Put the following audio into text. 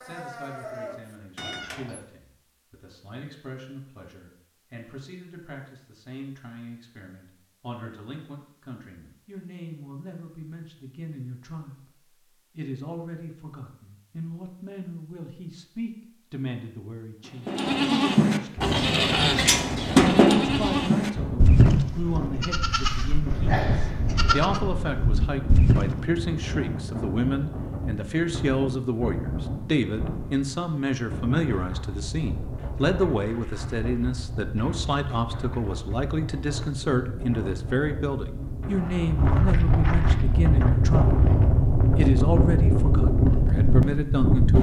Satisfied with her examination, she left him, with a slight expression of pleasure, and proceeded to practice the same trying experiment on her delinquent countryman. Your name will never be mentioned again in your tribe. It is already forgotten. In what manner will he speak? Demanded the wary chief. 5 nights ago, flew on the heads of the Yankees. The awful effect was heightened by the piercing shrieks of the women and the fierce yells of the warriors. David, in some measure familiarized to the scene, led the way with a steadiness that no slight obstacle was likely to disconcert into this very building. Your name will never be mentioned again in your tribe. It is already forgotten. Had permitted Duncan to